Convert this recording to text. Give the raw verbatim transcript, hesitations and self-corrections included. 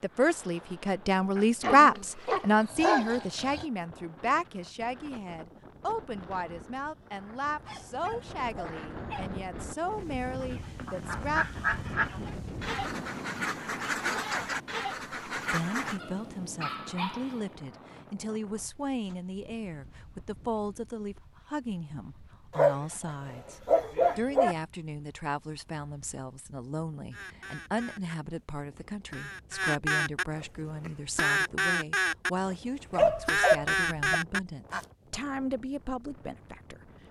The first leaf he cut down released scraps, and on seeing her, the Shaggy Man threw back his shaggy head, opened wide his mouth, and laughed so shaggily, and yet so merrily, that Scrap... Then he felt himself gently lifted until he was swaying in the air with the folds of the leaf hugging him on all sides. During the afternoon, the travelers found themselves in a lonely and uninhabited part of the country. Scrubby underbrush grew on either side of the way, while huge rocks were scattered around in abundance. Time to be a public benefactor.